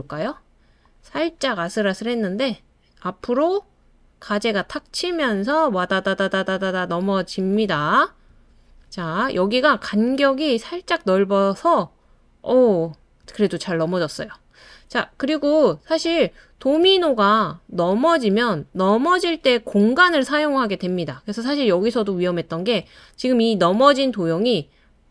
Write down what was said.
볼까요? 살짝 아슬아슬했는데 앞으로 가재가 탁 치면서 와다다다다다다 넘어집니다. 자, 여기가 간격이 살짝 넓어서 그래도 잘 넘어졌어요. 자, 그리고 사실 도미노가 넘어지면 넘어질 때 공간을 사용하게 됩니다. 그래서 사실 여기서도 위험했던 게 지금 이 넘어진 도형이